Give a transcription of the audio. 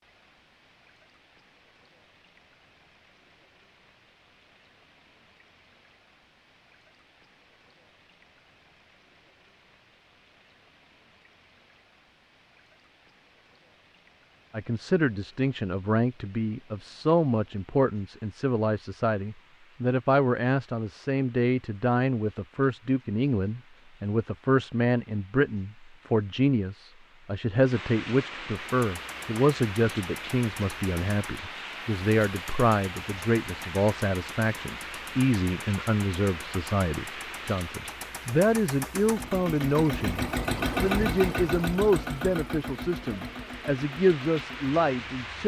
I consider distinction of rank to be of so much importance in civilized society that if I were asked on the same day to dine with the first Duke in England and with the first man in Britain for genius, I should hesitate which to prefer. It was suggested that kings must be unhappy, because they are deprived of the greatness of all satisfactions, easy and unreserved society. Johnson. That is an ill-founded notion. Religion is a most beneficial system, as it gives us light and